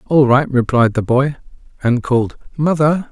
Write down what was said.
"All right," replied the boy, and called, "Mother!"